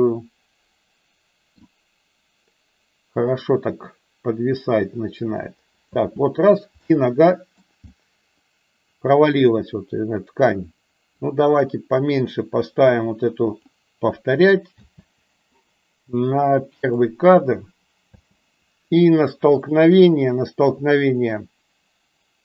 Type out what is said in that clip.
хорошо так подвисать начинает. Так, вот раз, и нога провалилась, вот эта ткань. Ну, давайте поменьше поставим вот эту повторять на первый кадр. И на столкновение